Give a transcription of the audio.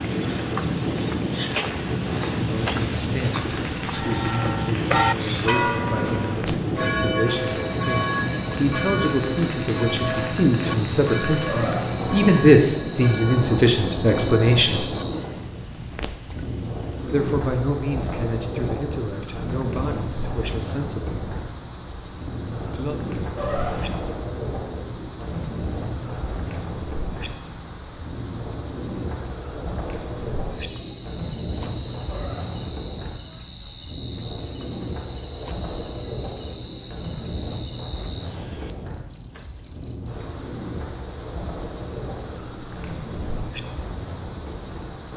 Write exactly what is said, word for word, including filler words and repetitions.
The intelligible species of which it proceeds from the separate principles, even this seems an insufficient explanation. Therefore by no means can it through the intellect know bodies which are sensible.